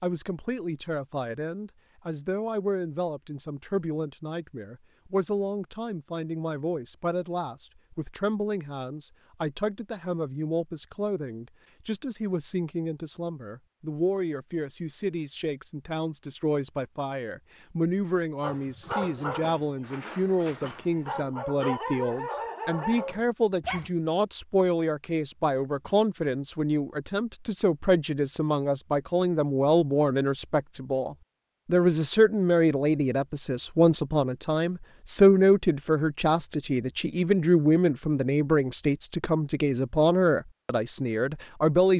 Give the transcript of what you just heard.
I was completely terrified and, as though I were enveloped in some turbulent nightmare, was a long time finding my voice, but at last, with trembling hands, I tugged at the hem of Eumolpus' clothing, just as he was sinking into slumber. The warrior fierce who cities shakes and towns destroys by fire, maneuvering armies, seas and javelins, and funerals of kings and bloody fields. And be careful that you do not spoil your case by overconfidence when you attempt to sow prejudice among us by calling them well-born and respectable. There was a certain married lady at Ephesus, once upon a time, so noted for her chastity that she even drew women from the neighboring states to come to gaze upon her. But I sneered, our bellies